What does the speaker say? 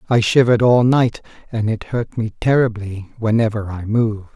I shivered all night, and it hurt me terribly whenever I moved.